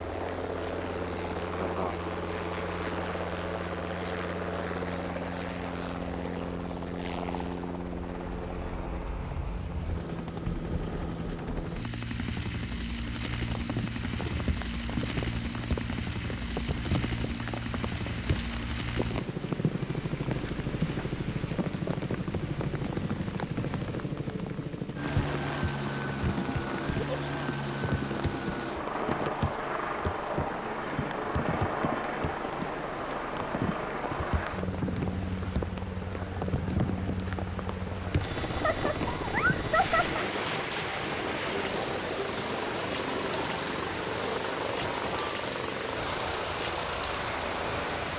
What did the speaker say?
Aham.